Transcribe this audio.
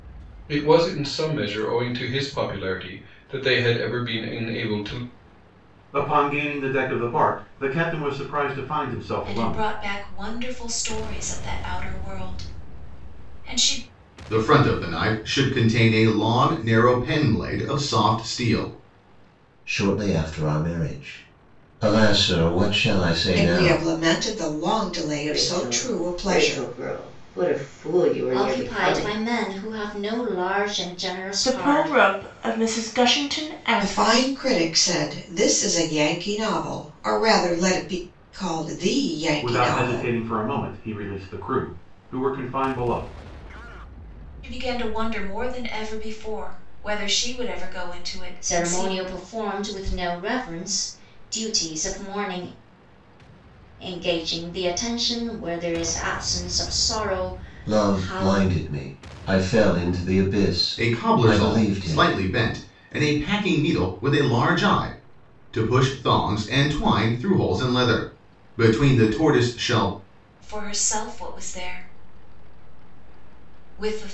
It was in some measure owing to his popularity that they had ever been enabled to... Upon gaining the deck of the bark, the captain was surprised to find himself alone. It brought back wonderful stories of that outer world. And The front of the knife should contain a long, narrow pen blade of soft steel. Shortly after our marriage. Alas, sir, what shall I say now? And we have lamented the long delay of so true a pleasure. Girl. What a fool you were. Occupied by men who have no large and generous heart. The Pearl Rope of Mrs. Gushington Ashby. A fine critic said, this is a Yankee novel, or rather let it be called the Yankee novel. Without hesitating for a moment, he released the crew, who were confined below. He began to wonder more than ever before whether she would ever go into it. Ceremonial performed with no reverence, duties of mourning, engaging the attention where there is absence of sorrow. Love blinded me. I fell into the abyss. A cobbler's awl, slightly bent, and a packing needle with a large eye, to push thongs and twine through holes in leather. Between the tortoise shell. For herself, what was there? With the